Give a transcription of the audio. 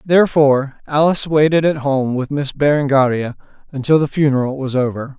Therefore, Alice waited at home with Miss Berengaria until the funeral was over.